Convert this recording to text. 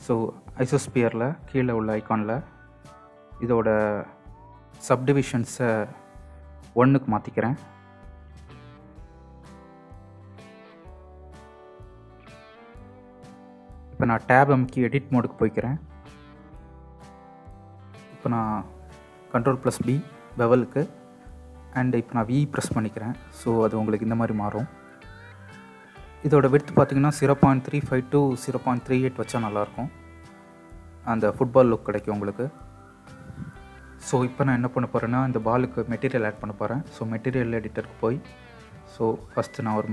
So ஐசோஸ்பியரில் கீழே உள்ள ஐக்கானில் இதோட சப்டிவிஷன்ஸை 1க்கு மாற்றிக்கிறேன். இப்போ நான் டேப் அமுக்கி எடிட் மோடுக்கு போய்க்கிறேன். இப்போ நான் Ctrl+B பெவலுக்கு அண்ட் இப்போ நான் V ப்ரெஸ் பண்ணிக்கிறேன். ஸோ அது உங்களுக்கு இந்த மாதிரி மாறும். இதோட விட்த் பார்த்திங்கன்னா 0.35 to 0.38 வச்சா நல்லாயிருக்கும். அந்த ஃபுட்பால் லுக் கிடைக்கும் உங்களுக்கு. ஸோ இப்போ நான் என்ன பண்ண போகிறேன்னா இந்த பாலுக்கு மெட்டீரியல் ஆட் பண்ண போகிறேன். ஸோ மெட்டீரியல் எடிட்டருக்கு போய் ஃபஸ்ட்டு நான் ஒரு